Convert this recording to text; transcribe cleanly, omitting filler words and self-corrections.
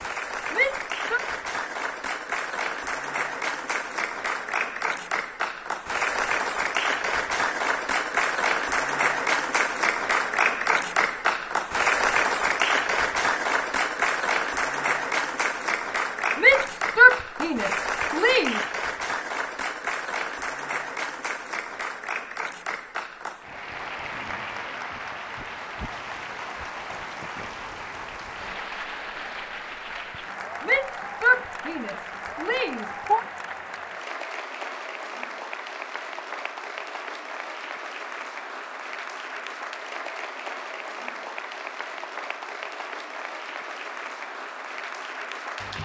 (no speech)